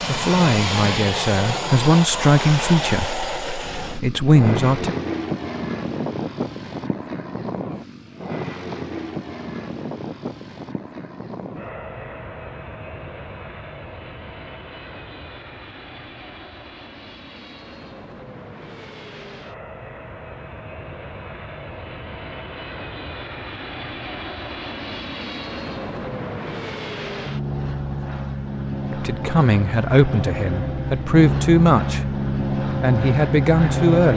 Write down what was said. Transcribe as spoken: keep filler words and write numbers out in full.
The fly, my dear sir, has one striking feature. Its wings are coming had opened to him had proved too much, and he had begun too early.